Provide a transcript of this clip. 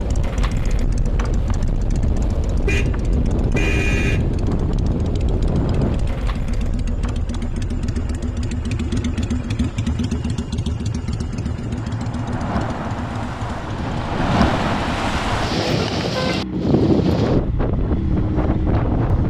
(no speech)